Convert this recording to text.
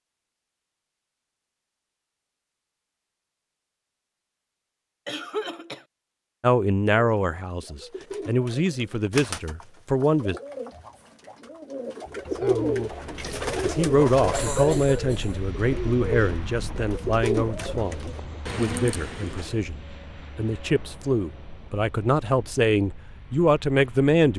Now in narrower houses, and it was easy for one visitor. So, as he rode off, he called my attention to a great blue heron just then flying over the swamp with vigor and precision, and the chips flew, but I could not help saying, "You ought to make the man do